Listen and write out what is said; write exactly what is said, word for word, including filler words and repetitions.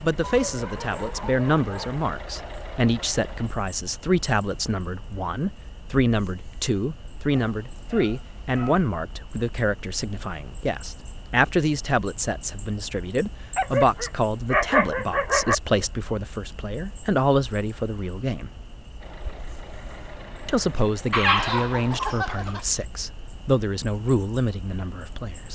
But the faces of the tablets bear numbers or marks, and each set comprises three tablets numbered one, three numbered two, three numbered three, and one marked with a character signifying guest. After these tablet sets have been distributed, a box called the tablet box is placed before the first player, and all is ready for the real game. She'll suppose the game to be arranged for a party of six, though there is no rule limiting the number of players.